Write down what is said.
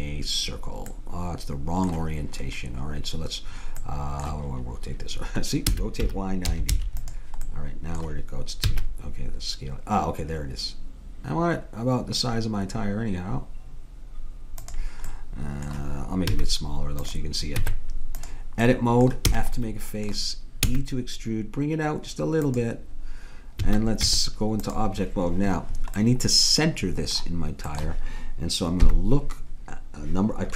a circle. It's the wrong orientation. All right, so let's, how do I rotate this? See, rotate Y 90. All right, now where'd it go? It's 2. Okay, let's scale it. Ah, okay, there it is. I want it about the size of my tire anyhow. I'll make it a bit smaller though so you can see it. Edit mode, F to make a face, E to extrude, bring it out just a little bit, and let's go into object mode. Now I need to center this in my tire, and so I'm going to look at a number.